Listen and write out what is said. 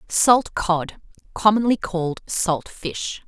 Salt cod, commonly called salt fish.